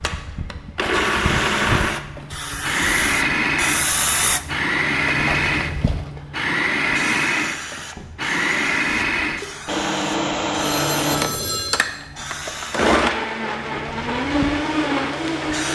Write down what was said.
(no speech)